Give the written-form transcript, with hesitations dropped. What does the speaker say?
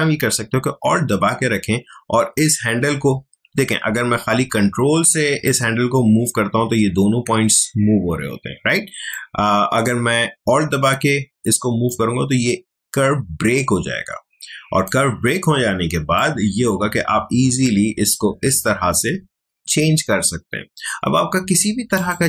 ये कर सकते हो कि ऑल्ट दबा के रखें और इस हैंडल को देखें। अगर मैं खाली कंट्रोल से इस हैंडल को मूव करता हूं तो ये दोनों पॉइंट्स मूव हो रहे होते हैं, राइट। अगर मैं ऑल्ट दबा के इसको मूव करूंगा तो ये कर्व ब्रेक हो जाएगा और कर्व ब्रेक हो जाने के बाद ये होगा कि आप इजीली इसको इस तरह से चेंज कर सकते हैं। अब आपका किसी भी तरह का